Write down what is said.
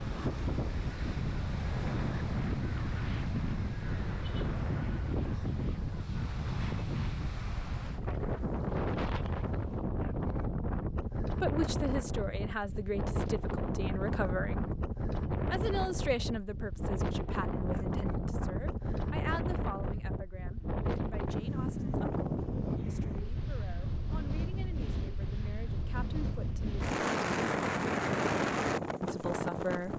but which the historian has the greatest difficulty in recovering. As an illustration of the purposes which a patent was intended to serve, I add the following epigram, written by Jane Austen's uncle, Mr. Lee Perrot, on reading in a newspaper the marriage of Captain Foote to Miss Principal sufferer.